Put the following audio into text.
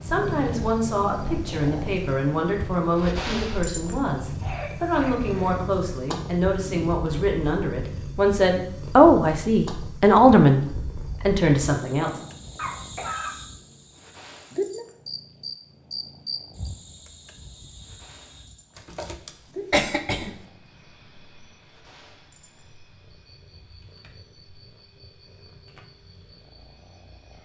Sometimes one saw a picture in the paper and wondered for a moment who the person was. But on looking more closely and noticing what was written under it, one said, "Oh, I see, an alderman," and turned to something else.